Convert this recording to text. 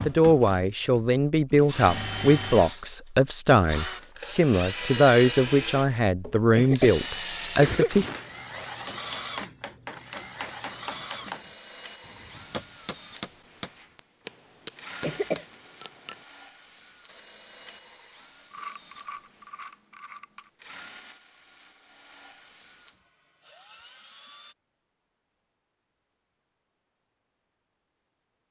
The doorway shall then be built up with blocks of stone, similar to those of which I had the room built.